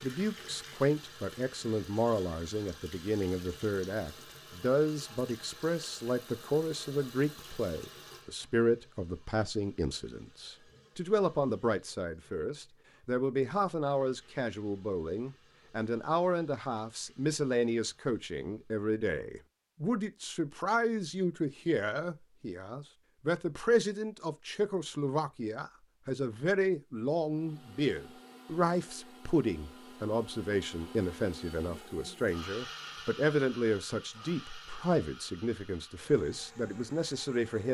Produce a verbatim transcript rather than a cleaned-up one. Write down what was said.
The Duke's quaint but excellent moralizing at the beginning of the third act does but express, like the chorus of a Greek play, the spirit of the passing incidents. To dwell upon the bright side first, there will be half an hour's casual bowling and an hour and a half's miscellaneous coaching every day. "Would it surprise you to hear," he asked, "that the President of Czechoslovakia has a very long beard?" Rife's pudding, an observation inoffensive enough to a stranger, but evidently of such deep private significance to Phyllis that it was necessary for him